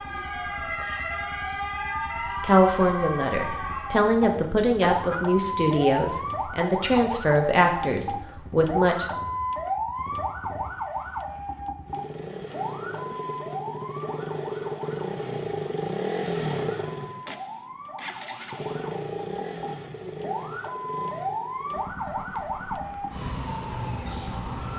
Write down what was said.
California Letter, telling of the putting up of new studios and the transfer of actors with much